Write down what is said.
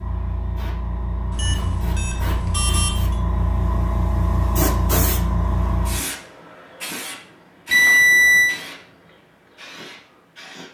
(no speech)